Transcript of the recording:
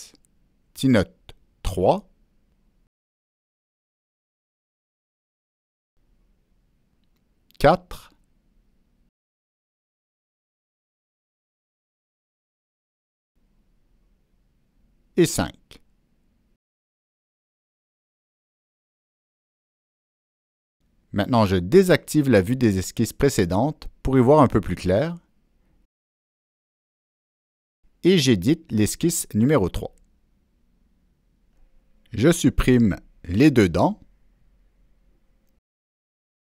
Petite note 3. Quatre. Et 5. Maintenant, je désactive la vue des esquisses précédentes pour y voir un peu plus clair. Et j'édite l'esquisse numéro 3. Je supprime les deux dents.